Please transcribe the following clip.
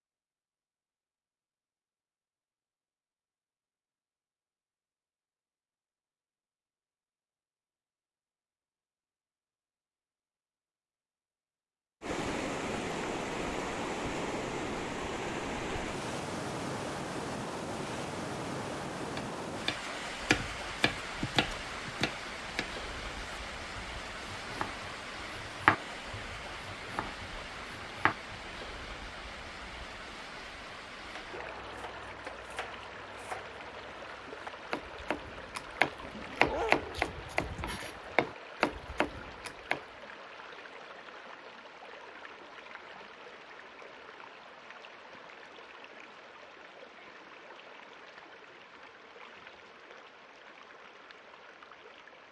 (no speech)